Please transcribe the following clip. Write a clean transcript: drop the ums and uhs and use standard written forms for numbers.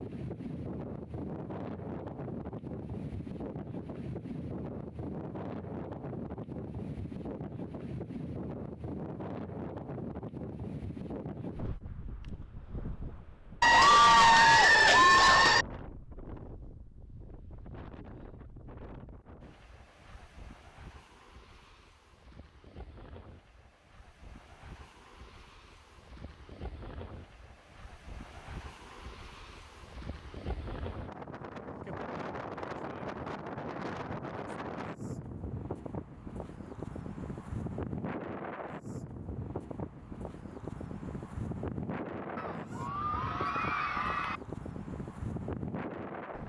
(no speech)